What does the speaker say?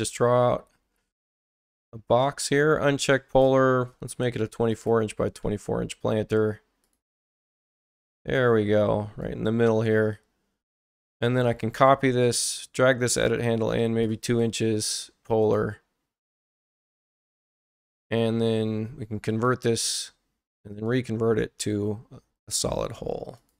Just draw out a box here, uncheck polar. Let's make it a 24-inch by 24-inch planter. There we go, right in the middle here. And then I can copy this, drag this edit handle in, maybe 2 inches polar. And then we can convert this and then reconvert it to a solid hole.